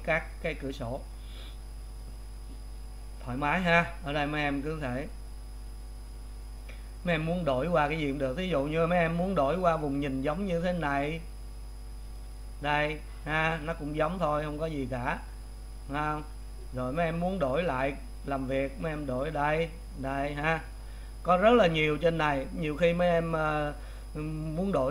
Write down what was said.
các cái cửa sổ thoải mái ha. Ở đây mấy em cứ thể mấy em muốn đổi qua cái gì cũng được. Ví dụ như mấy em muốn đổi qua vùng nhìn giống như thế này đây ha, nó cũng giống thôi, không có gì cả, không? Rồi mấy em muốn đổi lại làm việc, mấy em đổi đây đây ha, có rất là nhiều trên này. Nhiều khi mấy em muốn đổi